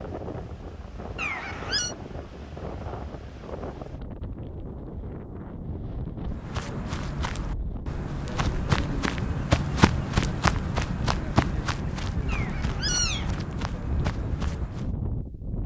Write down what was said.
(no speech)